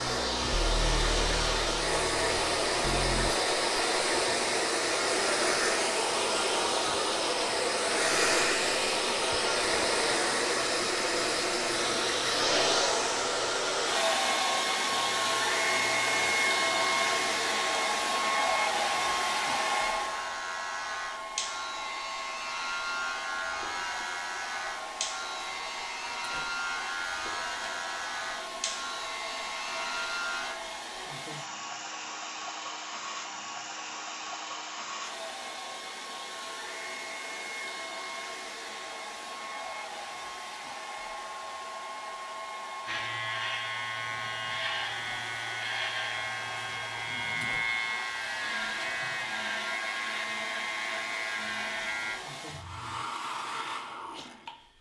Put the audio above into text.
(no speech)